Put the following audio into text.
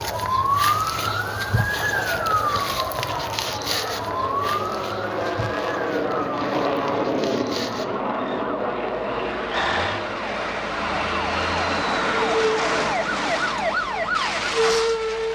(no speech)